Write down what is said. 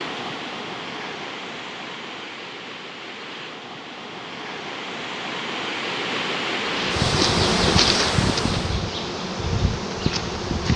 (no speech)